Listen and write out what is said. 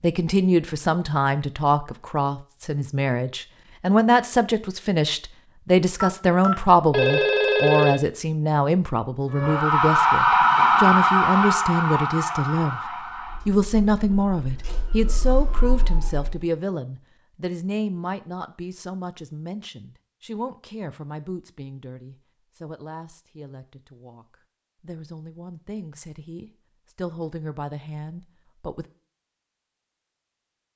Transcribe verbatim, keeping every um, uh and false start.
They continued for some time to talk of Crofts and his marriage, and when that subject was finished, they discussed their own probable, or as it seemed now improbable, removal to Guestwick. "John, if you understand what it is to live, you will say nothing more of it." He had so proved himself to be a villain that his name might not be so much as mentioned. "She won't care for my boots being dirty." So at last he elected to walk. "There is only one thing," said he, still holding her by the hand, but with